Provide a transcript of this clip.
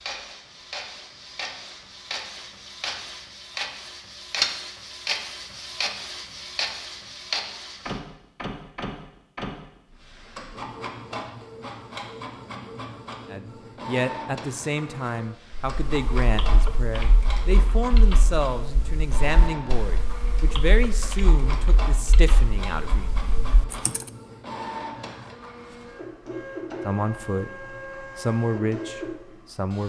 Yet, at the same time, how could they grant his prayer? They formed themselves into an examining board, which very soon took the stiffening out of me. Some on foot, some were rich, some were